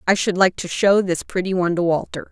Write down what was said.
I should like to show this pretty one to Walter.